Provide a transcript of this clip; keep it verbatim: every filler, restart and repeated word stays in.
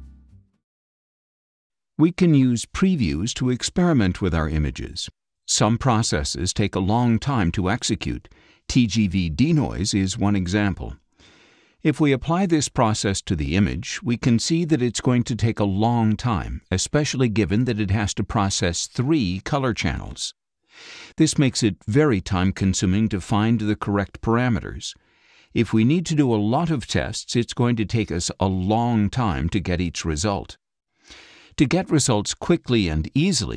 We can use previews to experiment with our images. Some processes take a long time to execute. T G V denoise is one example. If we apply this process to the image, we can see that it's going to take a long time, especially given that it has to process three color channels. This makes it very time-consuming to find the correct parameters. If we need to do a lot of tests, it's going to take us a long time to get each result. To get results quickly and easily,